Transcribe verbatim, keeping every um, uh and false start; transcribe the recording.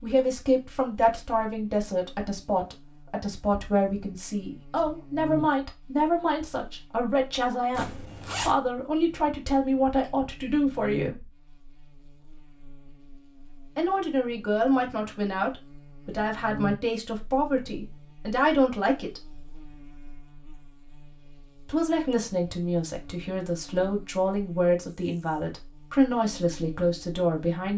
We have escaped from that starving desert at a spot at a spot where we can see—" "Oh, never mind, never mind such, a wretch as I am! Father, only try to tell me what I ought to do for you." "An ordinary girl might not win out, but I've had my taste of poverty, and I don't like it." It was like listening to music to hear the slow, drawling words of the invalid, pre noiselessly close the door behind